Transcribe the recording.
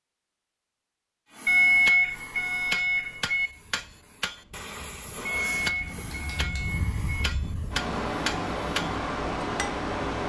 (no speech)